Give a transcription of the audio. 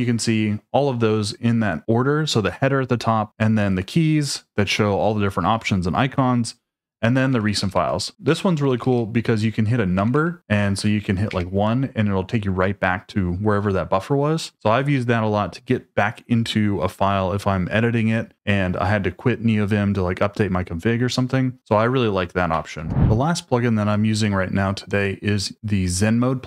You can see all of those in that order. So the header at the top, and then the keys that show all the different options and icons, and then the recent files. This one's really cool because you can hit a number, and so you can hit like 1 and it'll take you right back to wherever that buffer was. So I've used that a lot to get back into a file if I'm editing it and I had to quit NeoVim to like update my config or something. So I really like that option. The last plugin that I'm using right now today is the Zen Mode